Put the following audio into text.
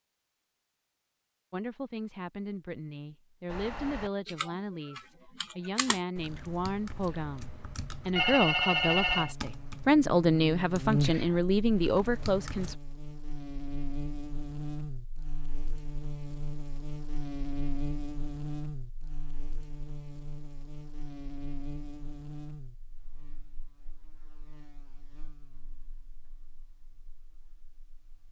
Wonderful things happened in Brittany. There lived in the village of Lanelise a young man named Juan Pogam and a girl called Bella Paste. Friends old and new have a function in relieving the over-close